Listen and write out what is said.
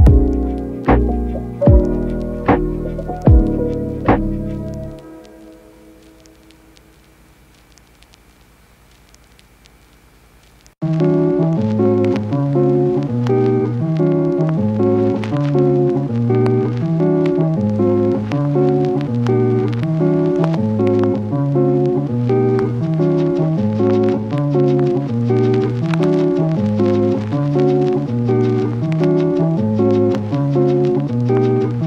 (no speech)